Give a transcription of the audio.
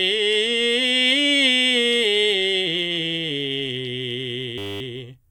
(no speech)